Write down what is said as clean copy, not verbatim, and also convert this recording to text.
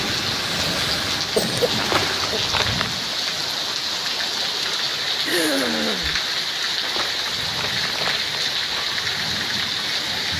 (no speech)